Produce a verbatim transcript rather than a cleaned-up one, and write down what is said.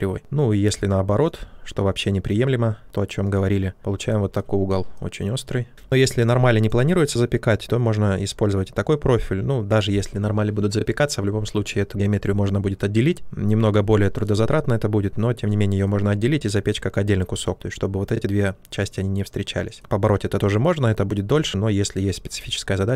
кривой. Ну и если наоборот, что вообще неприемлемо, то, о чем говорили, получаем вот такой угол, очень острый. Но если нормали не планируется запекать, то можно использовать и такой профиль. Ну, даже если нормали будут запекаться, в любом случае эту геометрию можно будет отделить. Немного более трудозатратно это будет, но тем не менее ее можно отделить и запечь как отдельный кусок, то есть чтобы вот эти две части они не встречались. Побороть это тоже можно, это будет дольше, но если есть специфическая задача,